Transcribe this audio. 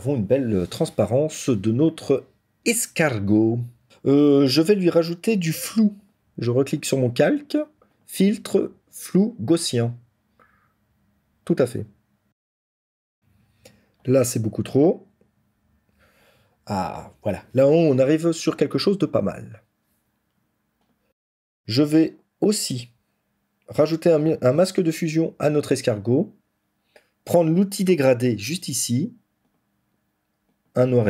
avons une belle transparence de notre escargot. Je vais lui rajouter du flou. Je reclique sur mon calque, filtre, flou gaussien. Tout à fait. Là, c'est beaucoup trop. Ah, voilà. Là, on arrive sur quelque chose de pas mal. Je vais aussi rajouter un masque de fusion à notre escargot. Prendre l'outil dégradé juste ici. Un noir et